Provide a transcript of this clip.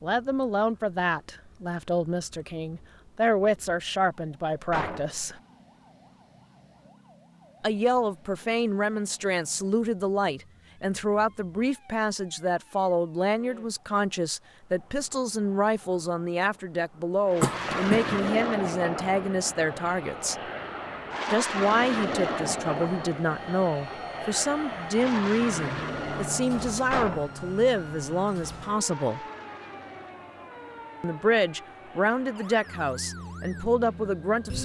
Let them alone for that, laughed old Mr. King. Their wits are sharpened by practice. A yell of profane remonstrance saluted the light, and throughout the brief passage that followed, Lanyard was conscious that pistols and rifles on the afterdeck below were making him and his antagonist their targets. Just why he took this trouble he did not know. For some dim reason, it seemed desirable to live as long as possible. The bridge rounded the deck house and pulled up with a grunt of